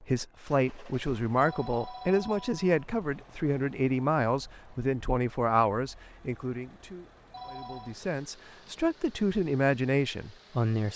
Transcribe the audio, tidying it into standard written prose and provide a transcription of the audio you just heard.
His flight, which was remarkable, inasmuch as he had covered 380 miles within 24 hours, including 2 unavoidable descents, struck the Teuton imagination. On their